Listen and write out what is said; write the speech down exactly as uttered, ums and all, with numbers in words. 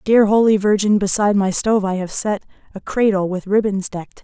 Dear Holy Virgin, beside my stove I have set a cradle with ribbons decked.